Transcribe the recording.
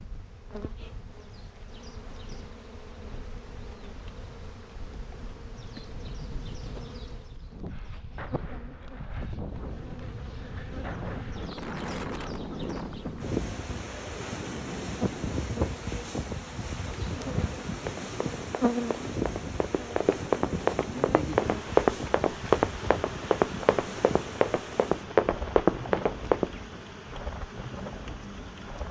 (no speech)